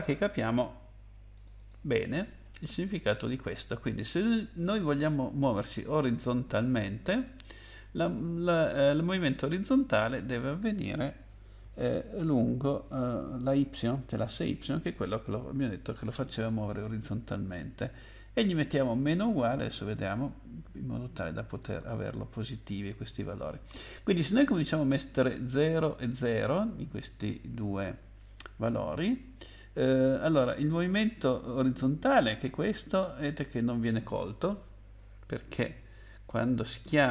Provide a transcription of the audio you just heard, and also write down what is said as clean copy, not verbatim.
che capiamo bene il significato di questo. Quindi se noi vogliamo muoverci orizzontalmente, il movimento orizzontale deve avvenire lungo la y, cioè l'asse y, che è quello che abbiamo detto che lo faceva muovere orizzontalmente, e gli mettiamo meno uguale, adesso vediamo, in modo tale da poter averlo positivi questi valori. Quindi se noi cominciamo a mettere 0 e 0 in questi due valori, allora il movimento orizzontale, che è questo, vedete che non viene colto, perché quando si chiama